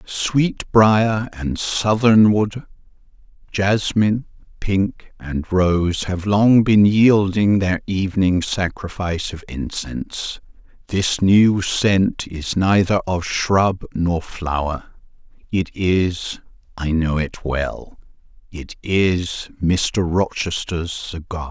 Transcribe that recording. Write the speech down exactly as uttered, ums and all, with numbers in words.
Sweetbriar and southernwood, jasmine, pink, and rose have long been yielding their evening sacrifice of incense. This new scent is neither of shrub nor flower. It is, I know it well, it is Mister Rochester's cigar.